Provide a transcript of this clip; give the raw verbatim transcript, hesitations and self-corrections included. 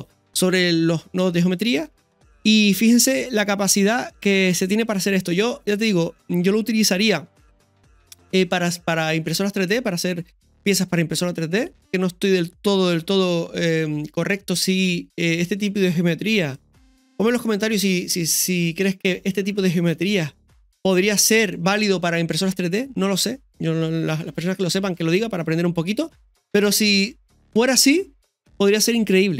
sobre los nodos de geometría. Y fíjense la capacidad que se tiene para hacer esto. Yo ya te digo, yo lo utilizaría eh, para, para impresoras tres D, para hacer piezas para impresora tres D, que no estoy del todo, del todo eh, correcto si eh, este tipo de geometría. Ponme en los comentarios si, si, si crees que este tipo de geometría podría ser válido para impresoras tres D. No lo sé. Yo, las, las personas que lo sepan, que lo digan para aprender un poquito. Pero si fuera así, podría ser increíble.